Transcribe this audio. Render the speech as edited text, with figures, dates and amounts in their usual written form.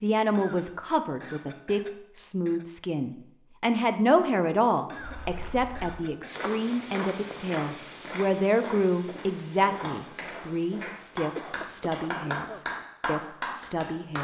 The animal was covered with a thick, smooth skin, and had no hair at all, except at the extreme end of its tail, where there grew exactly 3 stiff, stubby hairs.